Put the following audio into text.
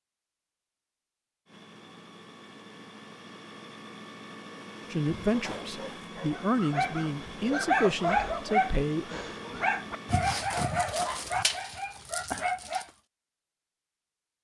Chinook Ventures, the earnings being insufficient to pay.